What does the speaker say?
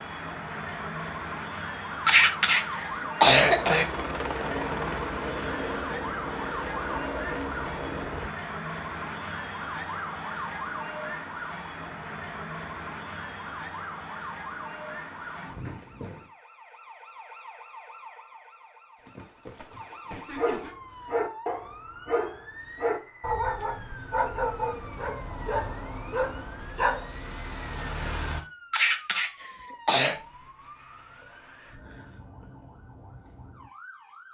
(no speech)